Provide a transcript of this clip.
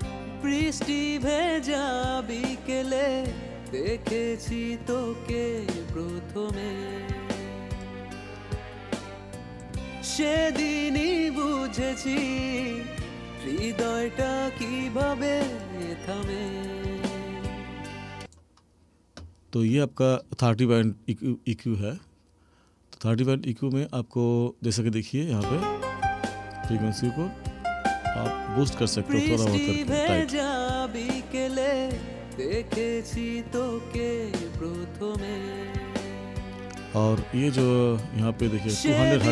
বৃষ্টি ভেজা বিকেলে দেখেছি তোকে প্রথমে, সেদিনই বুঝেছি হৃদয়টা কিভাবে থামে। तो ये आपका 30 बैंड EQ है। तो 30 बैंड EQ में आपको जैसे कि देखिए यहाँ पे फ्रीक्वेंसी को आप बूस्ट कर सकते हो थोड़ा बहुत टाइट। और ये जो यहाँ पे देखिए 200